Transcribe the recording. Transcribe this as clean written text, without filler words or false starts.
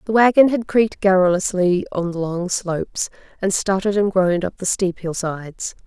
The wagon had creaked garrulously on the long slopes and stuttered and groaned up the steep hillsides.